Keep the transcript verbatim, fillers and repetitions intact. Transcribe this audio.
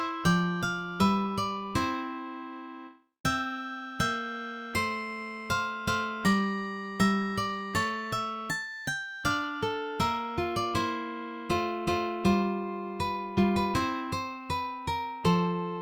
(no speech)